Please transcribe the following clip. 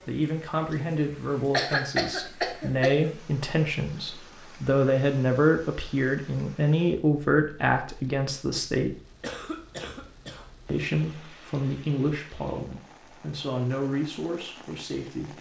They even comprehended verbal offences, nay, intentions, though they had never appeared in any overt act against the state. From the English Parliament, and saw no resource or safety